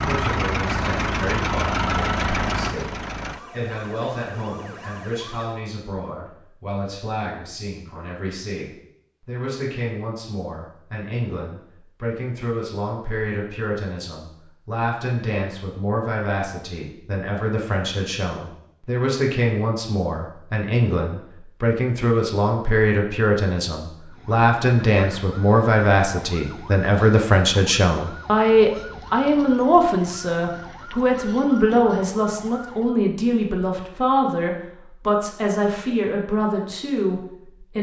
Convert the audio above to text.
Portugal was then very far behind the United States. It had wealth at home and rich colonies abroad, while its flag was seen on every sea. There was the king once more, and England, breaking through its long period of Puritanism, laughed and danced with more vivacity than ever the French had shown. There was the king once more, and England, breaking through its long period of Puritanism, laughed and danced with more vivacity than ever the French had shown. I am an orphan, sir, who at one blow has lost not only a dearly beloved father, but, as I fear, a brother too.